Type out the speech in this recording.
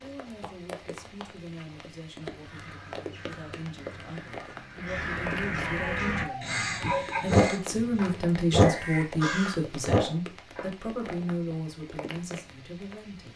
Who has a work that speeds within our possession of what we can without injury to others, and what we can use without injuring others, and it would so remove temptations toward the abuse of possession that probably no laws would be necessary to prevent it.